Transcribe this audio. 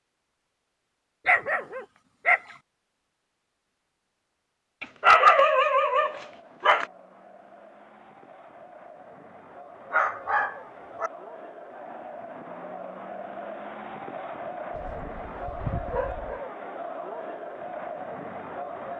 (no speech)